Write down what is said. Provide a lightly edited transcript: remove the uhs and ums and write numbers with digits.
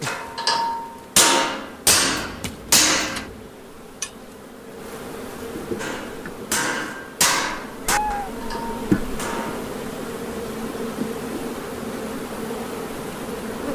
(no speech)